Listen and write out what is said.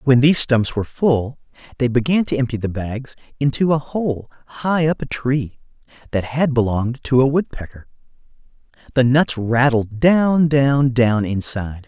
When these stumps were full, they began to empty the bags into a hole high up a tree that had belonged to a woodpecker. The nuts rattled down, down, down inside.